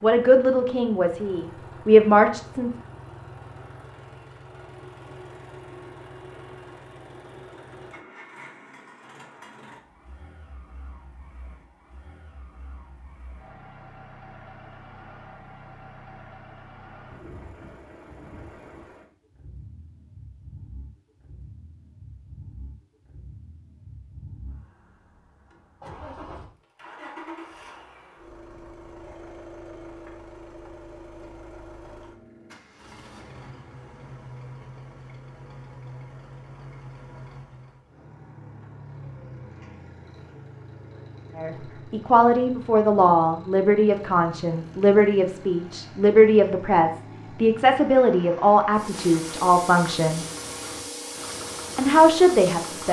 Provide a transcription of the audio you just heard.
What a good little king was he. We have marched since... Equality before the law, liberty of conscience, liberty of speech, liberty of the press, the accessibility of all aptitudes to all functions. And how should they have to